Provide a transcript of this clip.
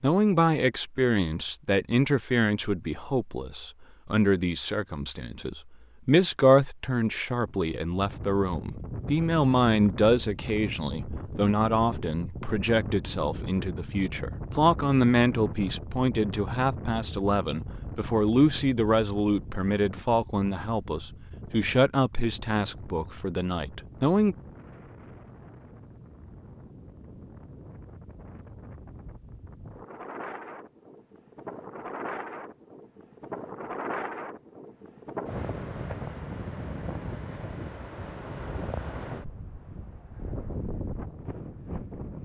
Knowing by experience that interference would be hopeless under these circumstances, Miss Garth turned sharply and left the room. Female mind does occasionally, though not often, project itself into the future. The clock on the mantelpiece pointed to 11:30 before Lucy the Resolute permitted Falkland the Helpless to shut up his task book for the night. Knowing